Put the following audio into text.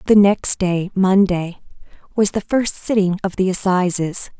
The next day, Monday, was the first sitting of the assizes.